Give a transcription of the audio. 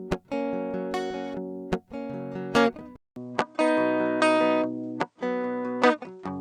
(no speech)